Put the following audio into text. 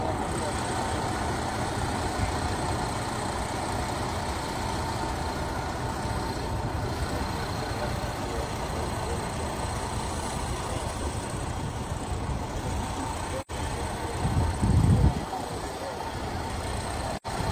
(no speech)